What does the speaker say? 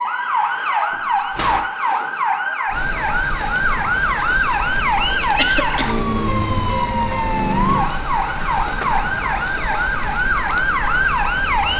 (no speech)